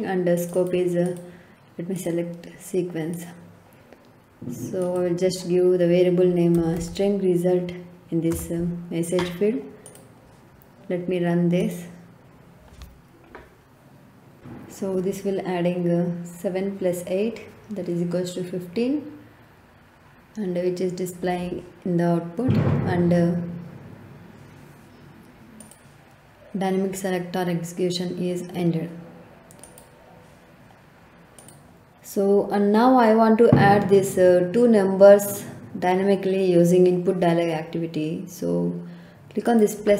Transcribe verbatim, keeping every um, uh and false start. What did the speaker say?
and scope is uh, let me select sequence. So I will just give the variable name uh, string result in this uh, message field. Let me run this. So this will adding uh, seven plus eight, that is equals to fifteen, and uh, which is displaying in the output, and uh, dynamic selector execution is ended. So and now I want to add these uh, two numbers dynamically using input dialog activity. So click on this plus